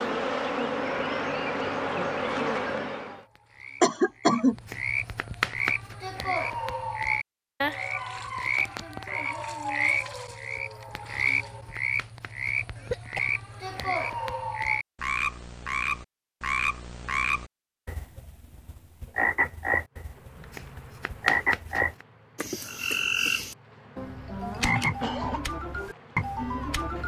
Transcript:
(no speech)